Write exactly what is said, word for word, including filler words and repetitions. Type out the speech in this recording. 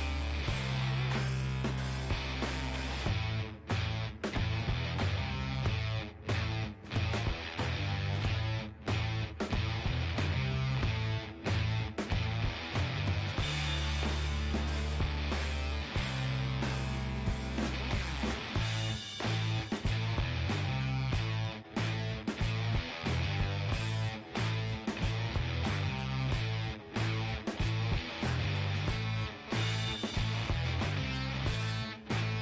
(no speech)